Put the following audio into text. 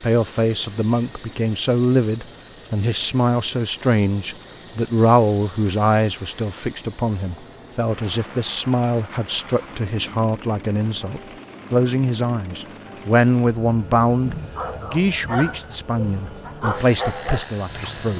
pale face of the monk became so livid, and his smile so strange, that Raoul, whose eyes were still fixed upon him, felt as if this smile had struck to his heart like an insult. Closing his eyes, when with one bound Guiche reached the Spaniard and placed a pistol at his throat.